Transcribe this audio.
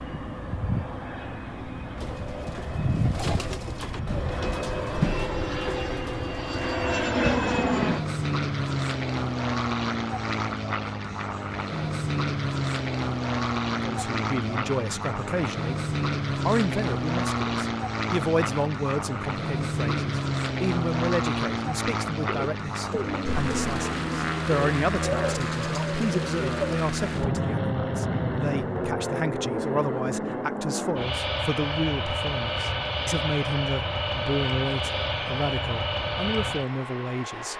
Enjoy a scrap occasionally are invariably musculars. He avoids long words and complicated phrases, even when well educated, and speaks them with directness and decisiveness. There are any other terms taken apart, please observe that they are secondary to the animals. They catch the handkerchiefs or otherwise act as foils for the real performers. These have made him the born orator, the radical, and the reformer of all ages.